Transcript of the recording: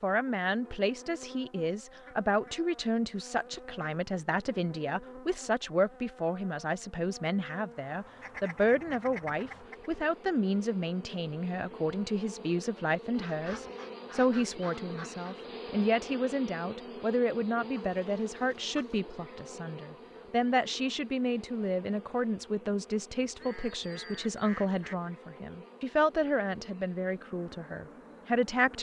For a man placed as he is, about to return to such a climate as that of India, with such work before him as I suppose men have there, the burden of a wife, without the means of maintaining her according to his views of life and hers. So he swore to himself, and yet he was in doubt whether it would not be better that his heart should be plucked asunder, than that she should be made to live in accordance with those distasteful pictures which his uncle had drawn for him. She felt that her aunt had been very cruel to her, had attacked